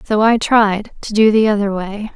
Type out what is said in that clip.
though I tried to do the other way.